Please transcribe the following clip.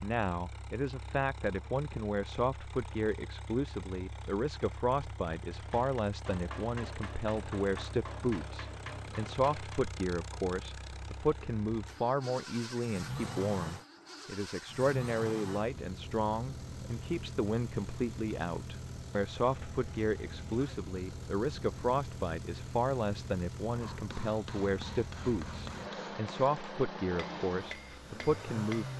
Now, it is a fact that if one can wear soft footgear exclusively, the risk of frostbite is far less than if one is compelled to wear stiff boots. In soft footgear, of course, the foot can move far more easily and keep warm. It is extraordinarily light and strong, and keeps the wind completely out. Wear soft footgear exclusively, the risk of frostbite is far less than if one is compelled to wear stiff boots. In soft footgear, of course, the foot can move